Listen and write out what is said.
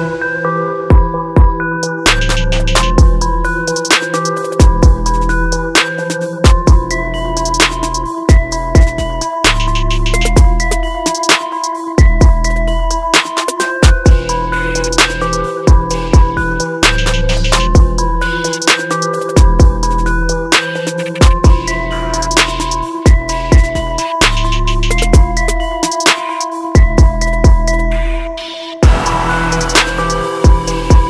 (no speech)